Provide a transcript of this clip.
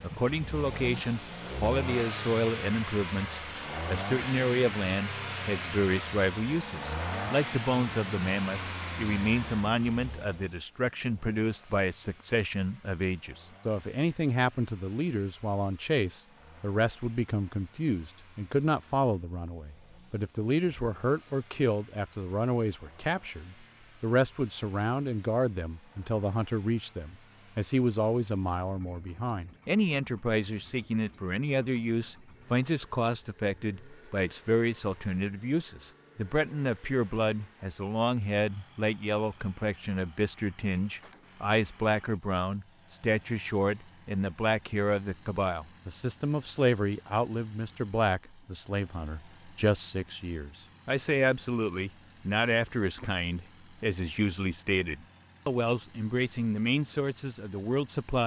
According to location, quality of the soil, and improvements, a certain area of land has various rival uses. Like the bones of the mammoth, it remains a monument of the destruction produced by a succession of ages. So if anything happened to the leaders while on chase, the rest would become confused and could not follow the runaway. But if the leaders were hurt or killed after the runaways were captured, the rest would surround and guard them until the hunter reached them, as he was always a mile or more behind. Any enterpriser seeking it for any other use finds its cost affected by its various alternative uses. The Breton of pure blood has a long head, light yellow complexion of bistre tinge, eyes black or brown, stature short, and the black hair of the Kabyle. The system of slavery outlived Mr. Black, the slave hunter, just 6 years. I say absolutely, not after his kind, as is usually stated. Wells embracing the main sources of the world's supply